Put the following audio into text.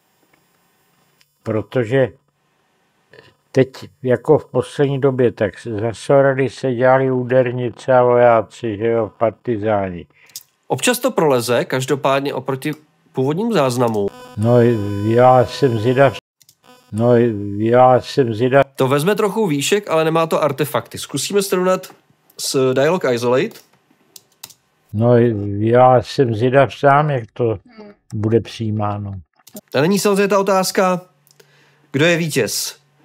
Protože teď jako v poslední době, tak za Sorady se dělali údernice a vojáci, že jo, partizáni. Občas to proleze, každopádně oproti původním záznamu. No já jsem zvědav. To vezme trochu výšek, ale nemá to artefakty. Zkusíme srovnat s Dialog Isolate. No já jsem zvědav sám, jak to bude přijímáno. A není samozřejmě ta otázka, kdo je vítěz.